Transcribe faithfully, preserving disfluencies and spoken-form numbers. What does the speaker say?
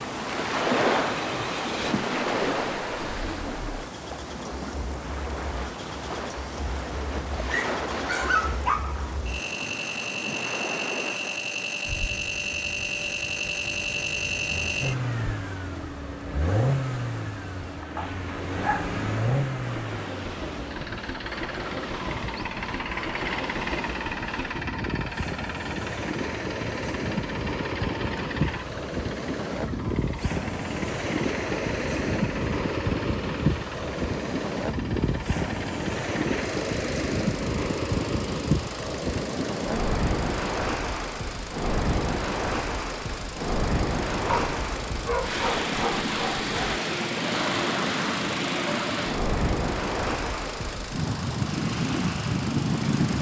(no speech)